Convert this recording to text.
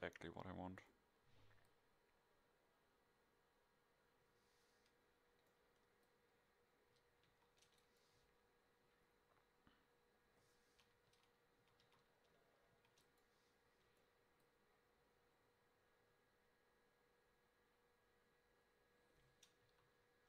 exactly what I want.